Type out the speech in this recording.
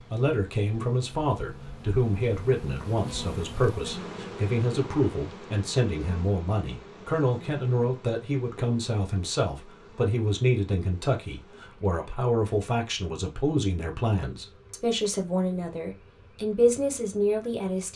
A letter came from his father, to whom he had written at once of his purpose, giving his approval and sending him more money. Colonel Kenton wrote that he would come south himself, but he was needed in Kentucky, where a powerful faction was opposing their plans. Suspicious of one another, and business is nearly at a